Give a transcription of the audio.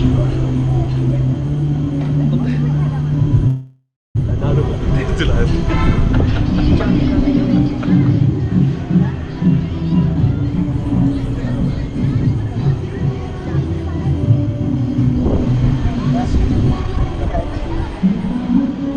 (no speech)